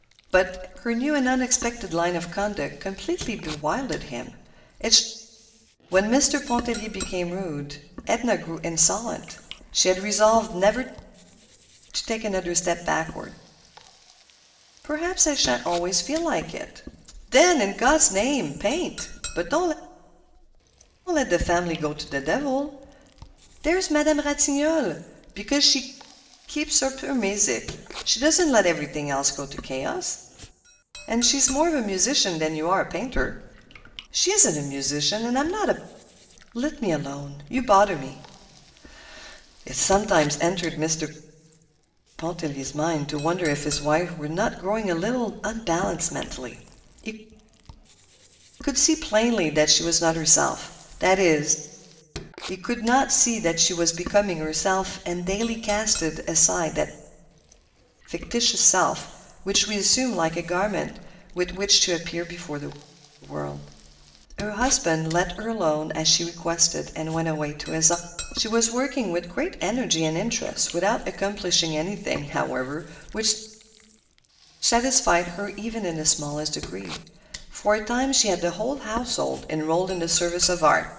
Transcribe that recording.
But her new and unexpected line of conduct completely bewildered him. When Mr. Pontellier became rude, Edna grew insolent. She had resolved never to take another step backward. "Perhaps I shan't always feel like it." "Then, in God's name, paint. But don't let the family go to the devil. There's Madame Ratignolle, because she keeps up her music. She doesn't let everything else go to chaos. And she's more of a musician than you are a painter." "She isn't a musician, and I'm not a—" "Let me alone. You bother me." It sometimes entered Mr. Pontellier's mind to wonder if his wife were not growing a little unbalanced mentally. He could see plainly that she was not herself. That is, he could not see that she was becoming herself and daily casted aside that fictitious self which we assume like a garment with which to appear before the world. Her husband let her alone as she requested and went away to his office. She was working with great energy and interest without accomplishing anything, however, which satisfied her even in the smallest degree. For a time she had the whole household enrolled in the service of art.